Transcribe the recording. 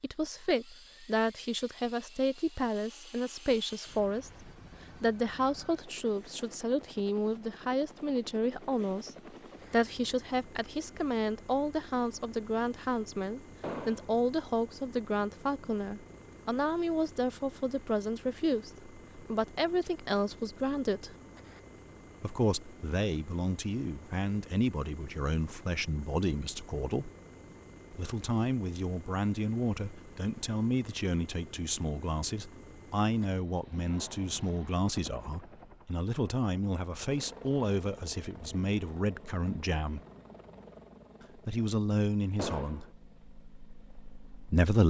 It was fit that he should have a stately palace and a spacious forest, that the household troops should salute him with the highest military honors, that he should have at his command all the hounds of the grand huntsman, and all the hawks of the grand falconer. An army was therefore for the present refused, but everything else was granted. Of course they belong to you, and anybody but your own flesh and body, Mr. Caudle. Little time with your brandy and water. Don't tell me that you only take 2 small glasses. I know what men's 2 small glasses are. In a little time you'll have a face all over as if it was made of red currant jam. But he was alone in his Holland. Nevertheless,